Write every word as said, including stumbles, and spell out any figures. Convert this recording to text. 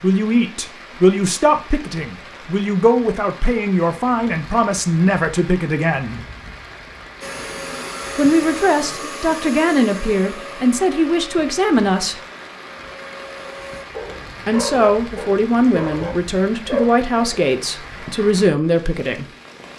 Will you eat? Will you stop picketing? Will you go without paying your fine and promise never to picket again? When we were dressed, Doctor Gannon appeared and said he wished to examine us. And so, the forty-one women returned to the White House gates to resume their picketing.